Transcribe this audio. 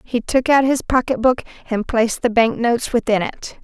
He took out his pocketbook and placed the banknotes within it.